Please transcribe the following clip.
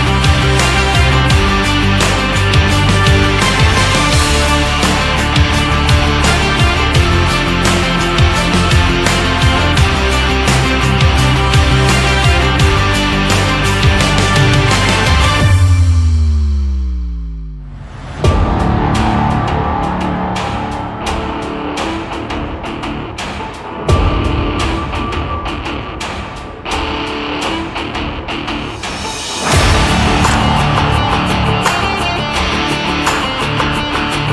(no speech)